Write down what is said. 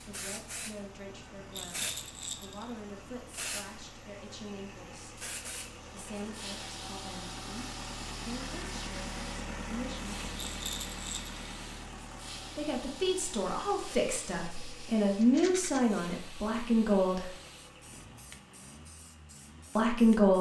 The wet snow drenched their blood. The water underfoot splashed their itching ankles. The sand flecks called them to eat. They got the feed store all fixed up, and a new sign on it, black and gold. Black and gold.